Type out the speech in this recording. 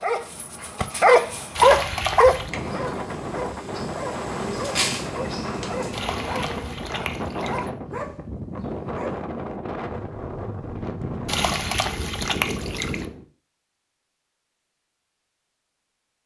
(no speech)